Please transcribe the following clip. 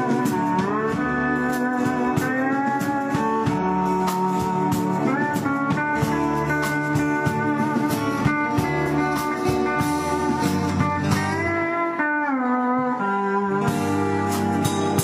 (no speech)